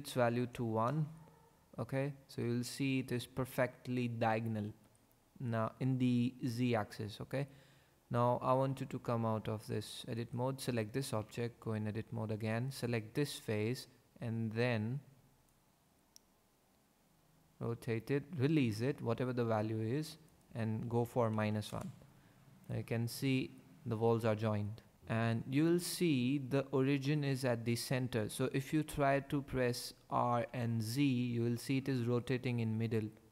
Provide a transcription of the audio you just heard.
its value to 1. Okay, so you'll see it is perfectly diagonal now in the z-axis. Okay, now I want you to come out of this edit mode, select this object, go in edit mode again, select this face, and then rotate it, release it, whatever the value is, and go for -1. Now you can see the walls are joined, and you will see the origin is at the center. So if you try to press R and Z, you will see it is rotating in middle.